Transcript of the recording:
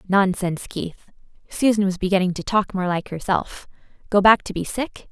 Nonsense, Keith. Susan was beginning to talk more like herself. Go back to be sick?